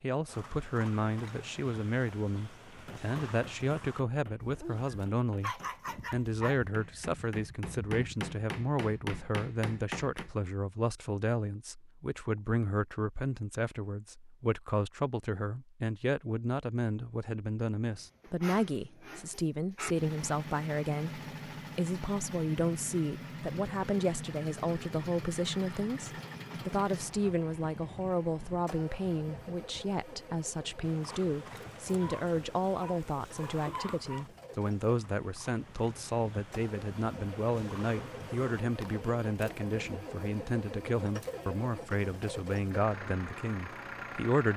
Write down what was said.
He also put her in mind that she was a married woman, and that she ought to cohabit with her husband only, and desired her to suffer these considerations to have more weight with her than the short pleasure of lustful dalliance, which would bring her to repentance afterwards, would cause trouble to her, and yet would not amend what had been done amiss. "But Maggie," said Stephen, seating himself by her again, "is it possible you don't see that what happened yesterday has altered the whole position of things?" The thought of Stephen was like a horrible throbbing pain, which yet, as such pains do, seemed to urge all other thoughts into activity. So when those that were sent told Saul that David had not been well in the night, he ordered him to be brought in that condition, for he intended to kill him, for more afraid of disobeying God than the king. He ordered